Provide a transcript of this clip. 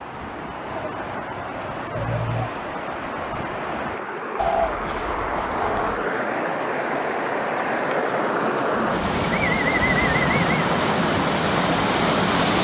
(no speech)